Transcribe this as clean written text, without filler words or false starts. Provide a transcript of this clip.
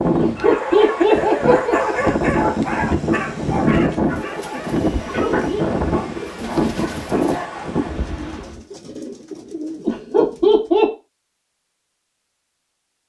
(no speech)